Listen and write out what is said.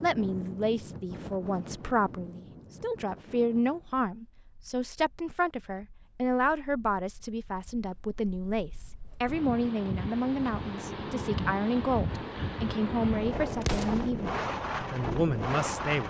Let me lace thee for once properly. Snowdrop feared no harm, so stepped in front of her, and allowed her bodice to be fastened up with the new lace. Every morning they went out among the mountains to seek iron and gold, and came home ready for supper in the evening. "Then the woman must stay with